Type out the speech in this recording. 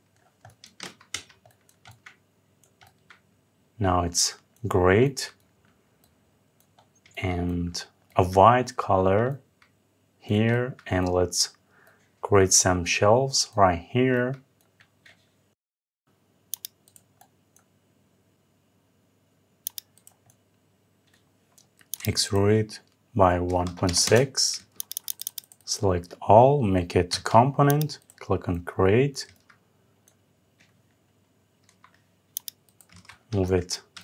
Now it's great. And a white color here, and let's create some shelves right here. Extrude by 1.6, select all, make it component, click on create, move it